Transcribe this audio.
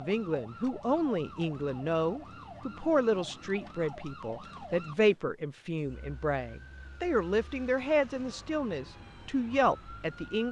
of England, who only England know, the poor little street-bred people that vapor and fume and brag. They are lifting their heads in the stillness to yelp at the English